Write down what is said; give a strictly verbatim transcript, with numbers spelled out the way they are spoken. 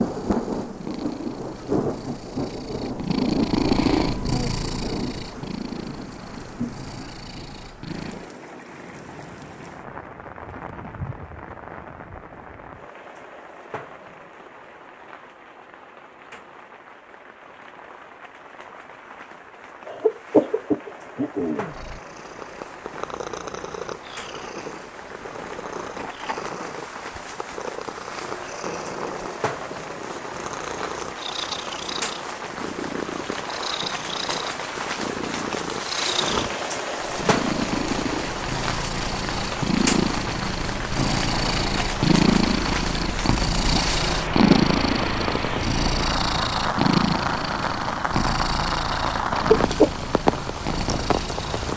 (no speech)